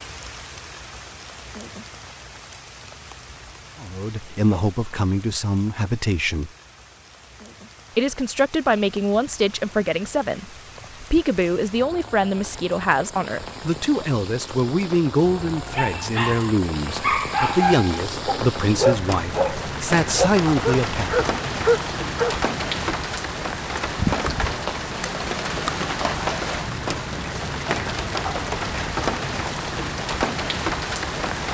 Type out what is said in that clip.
Followed in the hope of coming to some habitation. It is constructed by making 1 stitch and forgetting 7. Peekaboo is the only friend the mosquito has on Earth. The 2 eldest were weaving golden threads in their looms, but the youngest, the prince's wife, sat silently apart.